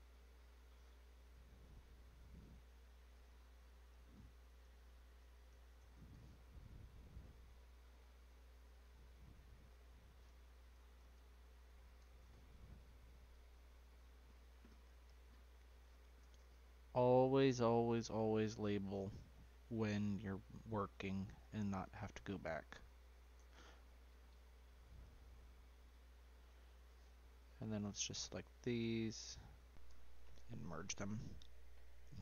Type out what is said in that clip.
Always label when you're working and not have to go back. And then let's just select these and merge them.